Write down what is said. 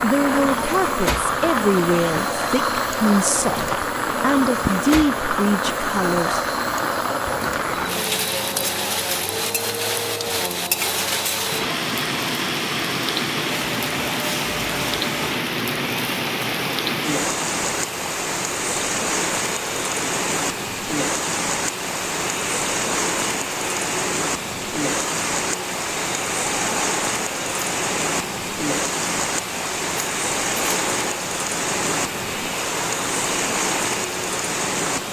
There were carpets everywhere, thick and soft, and of deep, rich colors.